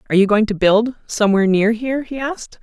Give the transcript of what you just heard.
"Are you going to build somewhere near here?" he asked.